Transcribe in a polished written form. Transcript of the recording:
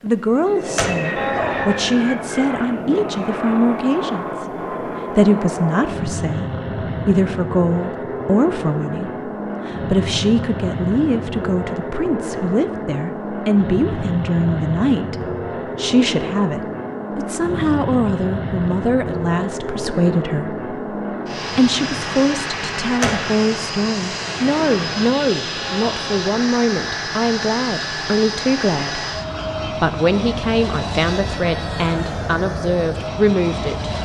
The girls said what she had said on each of the former occasions, that it was not for sale, either for gold or for money, but if she could get leave to go to the prince who lived there and be with him during the night, she should have it. But somehow or other her mother at last persuaded her, and she was forced to tell the whole story. No, not for one moment. I am glad, only too glad. But when he came, I found the thread and, unobserved, removed it.